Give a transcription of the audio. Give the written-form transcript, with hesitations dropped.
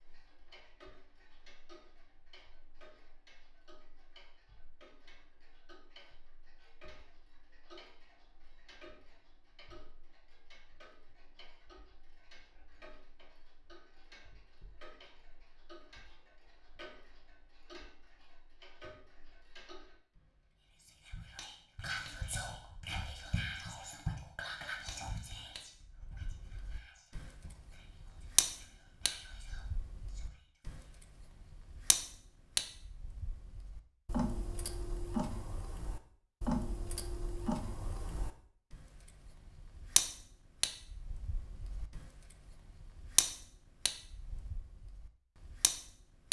(no speech)